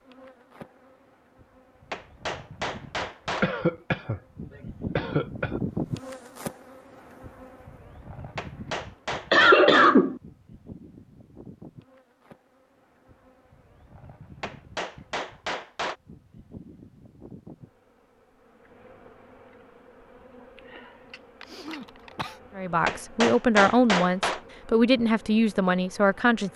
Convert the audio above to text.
Box. We opened our own once, but we didn't have to use the money, so our conscience